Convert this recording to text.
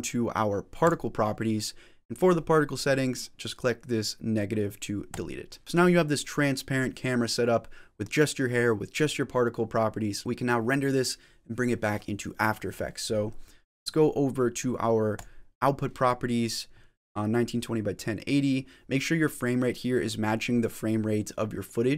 to our particle properties. And for the particle settings, just click this negative to delete it. So now you have this transparent camera set up with just your hair, with just your particle properties. We can now render this and bring it back into After Effects. So let's go over to our output properties on 1920 by 1080. Make sure your frame rate here is matching the frame rate of your footage.